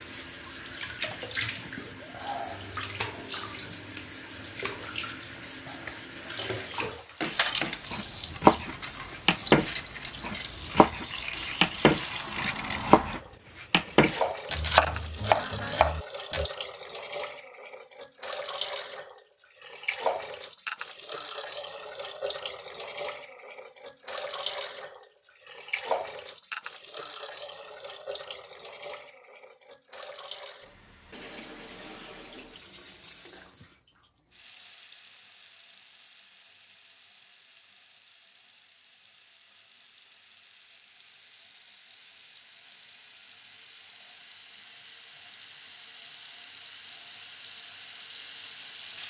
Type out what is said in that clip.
(no speech)